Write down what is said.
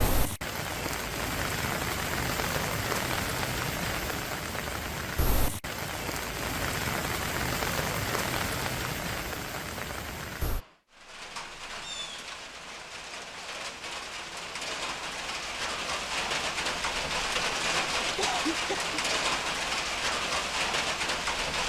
(no speech)